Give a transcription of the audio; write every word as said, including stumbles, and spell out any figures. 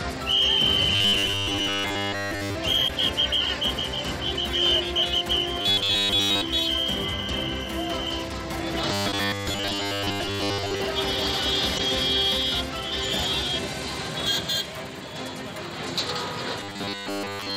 (no speech)